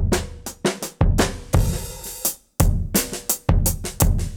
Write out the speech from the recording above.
(no speech)